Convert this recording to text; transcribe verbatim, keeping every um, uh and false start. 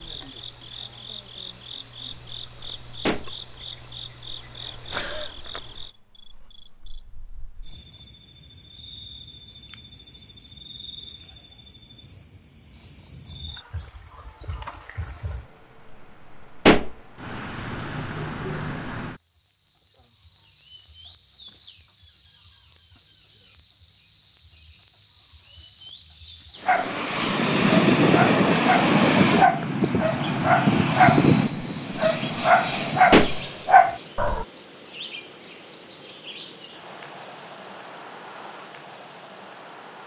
(no speech)